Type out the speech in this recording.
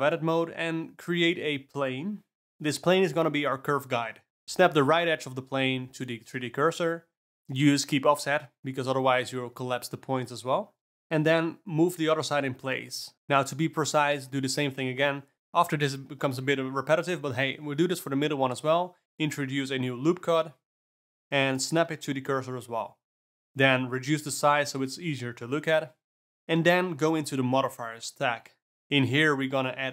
edit mode and create a plane. This plane is going to be our curve guide. Snap the right edge of the plane to the 3D cursor. Use keep offset because otherwise you'll collapse the points as well. And then move the other side in place. Now to be precise, do the same thing again. After this it becomes a bit repetitive, but hey, we'll do this for the middle one as well. Introduce a new loop cut and snap it to the cursor as well. Then reduce the size so it's easier to look at. And then go into the modifiers tag. In here we're gonna add